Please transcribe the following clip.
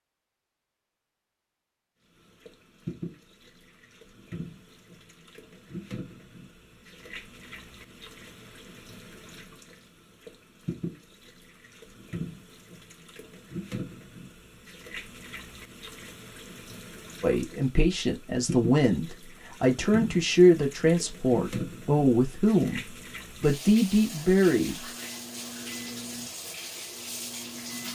Impatient as the wind, I turned to share the transport. Oh, with whom? But thee deep buried,